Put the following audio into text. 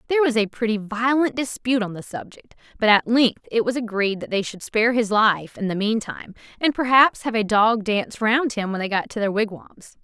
There was a pretty violent dispute on the subject, but at length it was agreed that they should spare his life in the meantime, and perhaps have a dog dance round him when they got to their wigwams.